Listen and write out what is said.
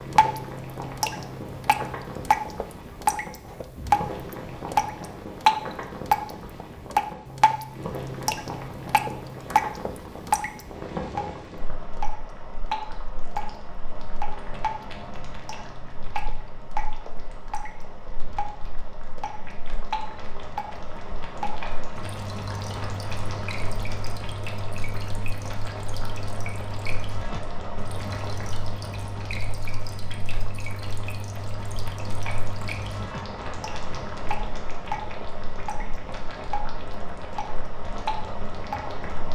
(no speech)